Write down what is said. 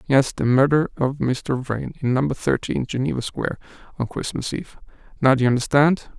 Yes, the murder of Mr. Vrain in number 13 Geneva Square on Christmas Eve. Now do you understand?